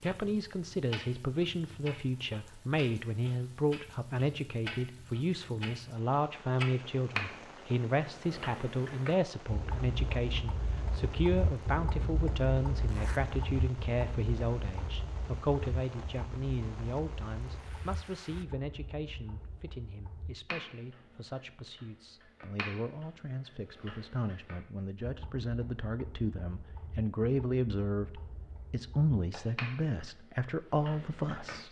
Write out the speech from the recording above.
Japanese considers his provision for the future made when he has brought up and educated for usefulness a large family of children. He invests his capital in their support and education, secure of bountiful returns in their gratitude and care for his old age. A cultivated Japanese in the old times must receive an education fitting him, especially for such pursuits. They were all transfixed with astonishment when the judges presented the target to them and gravely observed, "It's only second best, after all the fuss."